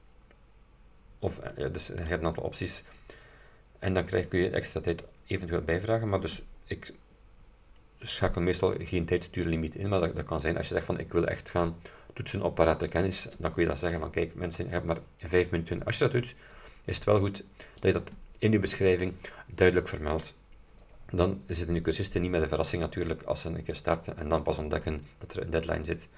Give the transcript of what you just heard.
Dus je hebt een aantal opties en dan kun je extra tijd eventueel bijvragen, maar dus ik schakel meestal geen tijdsduurlimiet in, maar dat kan zijn als je zegt van ik wil echt gaan toetsen op paratenkennis, dan kun je dat zeggen van kijk mensen, je hebt maar 5 minuten. Als je dat doet, is het wel goed dat je dat in je beschrijving duidelijk vermeldt. Dan zitten je cursisten niet met de verrassing natuurlijk als ze een keer starten en dan pas ontdekken dat er een deadline zit.